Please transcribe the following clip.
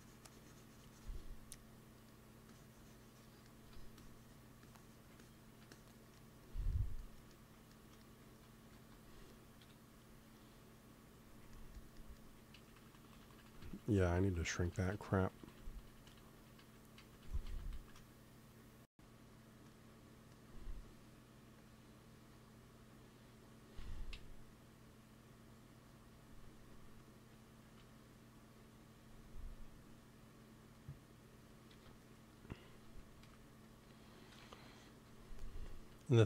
Yeah, I need to shrink that crap.